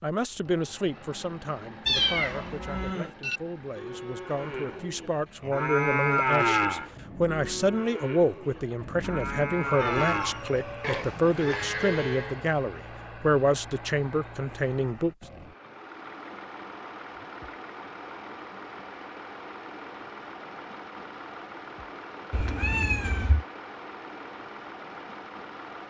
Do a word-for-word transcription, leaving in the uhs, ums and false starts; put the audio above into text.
I must have been asleep for some time, for the fire, which I had left in full blaze, was gone to a few sparks wandering among the ashes, when I suddenly awoke with the impression of having heard a latch click at the further extremity of the gallery, where was the chamber containing books.